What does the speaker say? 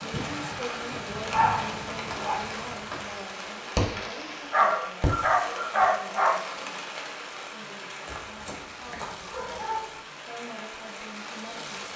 This statement was significant to everyone, but very significant to Elizabeth Bennet. Indeed, her family had been connected